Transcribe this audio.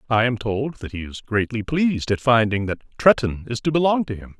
I am told that he is greatly pleased at finding that Tretton is to belong to him.